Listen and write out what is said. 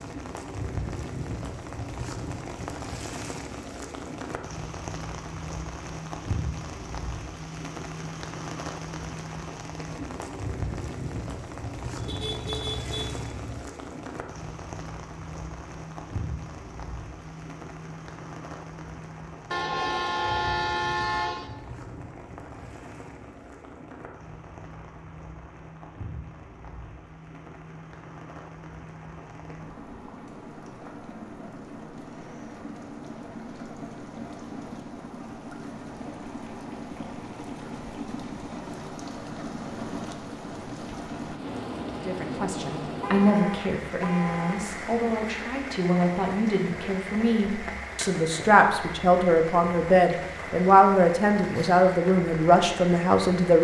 Different question. I never cared for anyone else, although I tried to when I thought you didn't care for me. And the straps which held her upon her bed, and while her attendant was out of the room, had rushed from the house into the